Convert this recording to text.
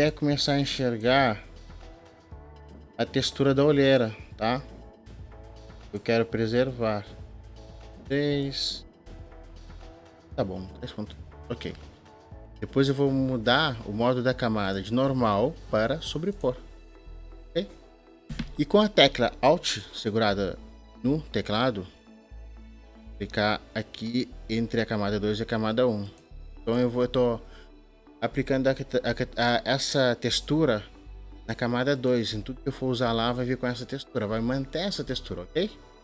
É começar a enxergar a textura da olheira, tá? Eu quero preservar. 3. Tá bom, 3 pontos. Ok. Depois eu vou mudar o modo da camada de normal para sobrepor. Ok? E com a tecla Alt segurada no teclado, clicar aqui entre a camada 2 e a camada 1. Então eu tô aplicando essa textura na camada 2. Em tudo que eu for usar lá vai vir com essa textura. Vai manter essa textura, ok?